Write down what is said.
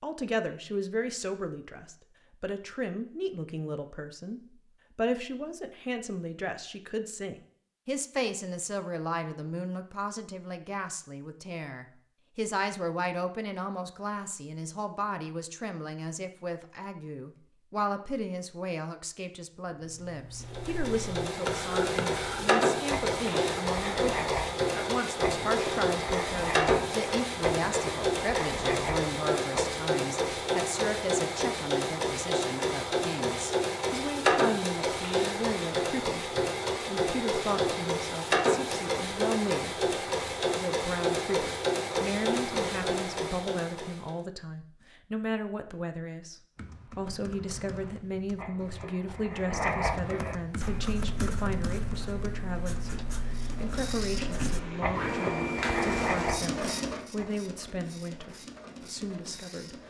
Altogether, she was very soberly dressed, but a trim, neat-looking little person. But if she wasn't handsomely dressed, she could sing. His face in the silvery light of the moon looked positively ghastly with terror. His eyes were wide open and almost glassy, and his whole body was trembling as if with ague, while a piteous wail escaped his bloodless lips. Peter listened until the song ended, and then scampered in among the bushes. At once those harsh cries broke out again. The ecclesiastical privileges during barbarous times had served as a check on the deposition of kings. His way of climbing that tree was very like creeping, and Peter thought to himself that Sissy was well made, the brown creeper. Merriment and happiness bubbled out of him all the time, no matter what the weather is. Also, he discovered that many of the most beautifully dressed of his feathered friends had changed their finery for sober traveling suits, in preparation for the long journey to Clarkstown, where they would spend the winter. Soon discovered